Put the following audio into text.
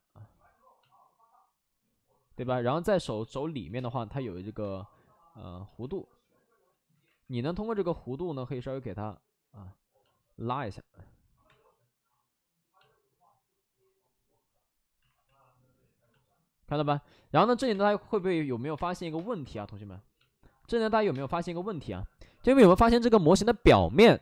对吧？然后在手肘里面的话，它有这个弧度，你呢通过这个弧度呢，可以稍微给它拉一下。看到吧？然后呢，这里大家有没有发现一个问题啊，同学们？这里呢，大家有没有发现一个问题啊？这边有没有发现这个模型的表面